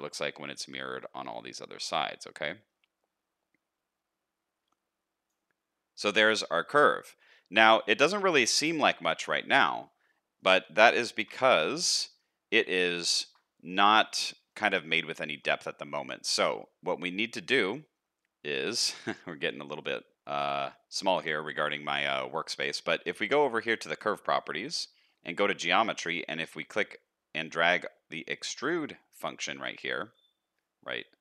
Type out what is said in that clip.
looks like when it's mirrored on all these other sides, okay? So there's our curve. Now, it doesn't really seem like much right now, but that is because it is not kind of made with any depth at the moment. So what we need to do is, we're getting a little bit small here regarding my workspace, but if we go over here to the curve properties and go to geometry, and if we click and drag the extrude function right here, right